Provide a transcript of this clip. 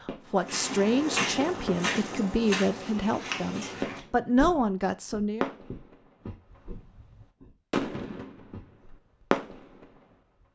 what strange champion it could be that had helped them, but no one got so near.